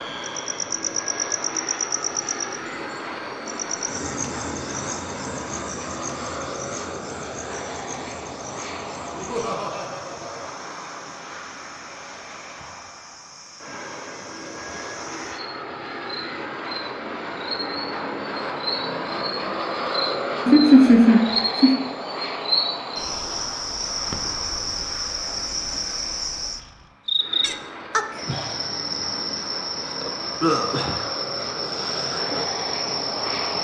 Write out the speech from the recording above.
Ugh.